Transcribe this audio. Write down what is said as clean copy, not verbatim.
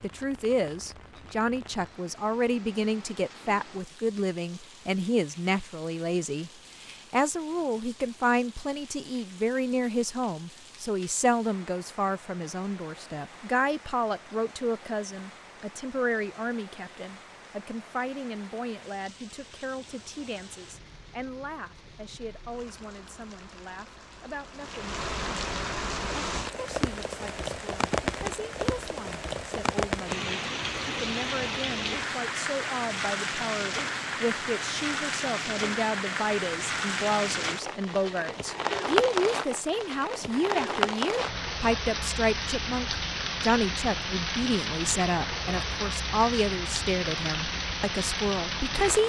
The truth is, Johnny Chuck was already beginning to get fat with good living, and he is naturally lazy. As a rule, he can find plenty to eat very near his home, so he seldom goes far from his own doorstep. Guy Pollock wrote to a cousin, a temporary army captain, a confiding and buoyant lad who took Carol to tea dances and laughed, as she had always wanted someone to laugh, about nothing. Of course he looks like a squirrel, because he is one, said Old Mother Nature, who could never again be quite so awed by the power with which she herself had endowed the Vidas and Browsers and Bogarts. You use the same house year after year? Piped up Striped Chipmunk. Johnny Chuck obediently sat up, and of course all the others stared at him like a squirrel, because he